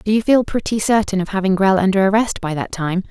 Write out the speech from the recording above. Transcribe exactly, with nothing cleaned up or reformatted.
Do you feel pretty certain of having Grell under arrest by that time?